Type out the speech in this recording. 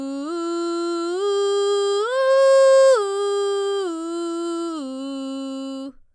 (no speech)